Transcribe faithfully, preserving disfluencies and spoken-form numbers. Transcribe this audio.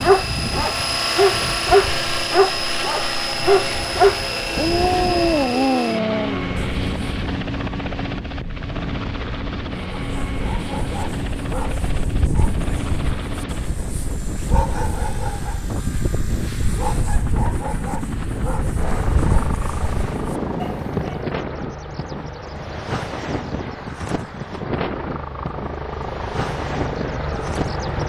(no speech)